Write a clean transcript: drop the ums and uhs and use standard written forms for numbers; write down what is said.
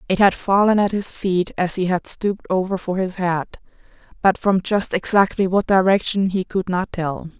It had fallen at his feet as he had stooped over for his hat, but from just exactly what direction he could not tell.